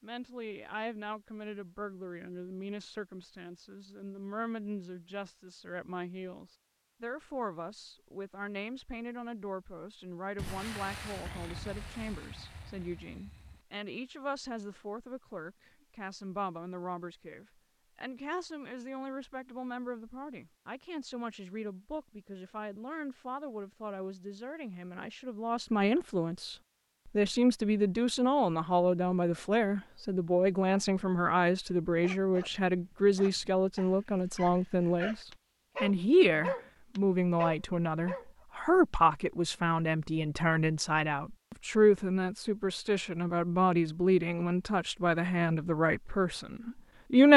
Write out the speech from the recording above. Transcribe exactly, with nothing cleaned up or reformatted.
Mentally, I have now committed a burglary under the meanest circumstances, and the myrmidons of justice are at my heels. There are four of us, with our names painted on a doorpost in right of one black hole called a set of chambers, said Eugene. And each of us has the fourth of a clerk, Kasim Baba, in the robber's cave. And Kasim is the only respectable member of the party. I can't so much as read a book, because if I had learned, Father would have thought I was deserting him, and I should have lost my influence. There seems to be the deuce and all in the hollow down by the flare, said the boy, glancing from her eyes to the brazier, which had a grisly skeleton look on its long, thin legs. And here, moving the light to another, her pocket was found empty and turned inside out. Truth in that superstition about bodies bleeding when touched by the hand of the right person. You